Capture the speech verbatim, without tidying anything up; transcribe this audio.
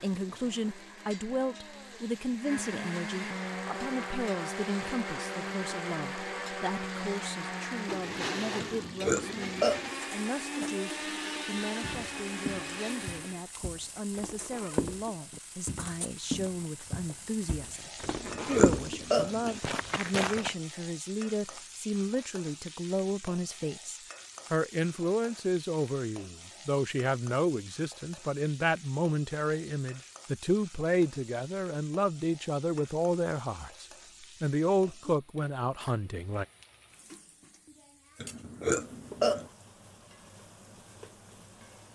In conclusion, I dwelt with a convincing energy upon the perils that encompass the course of love, that course of true love that never did run smooth, and thus deduced the manifest danger of rendering that course unnecessarily long. His eyes shone with enthusiasm, hero worship for love, admiration for his leader seemed literally to glow upon his face. Her influence is over you, though she have no existence but in that momentary image. The two played together and loved each other with all their hearts, and the old cook went out hunting like...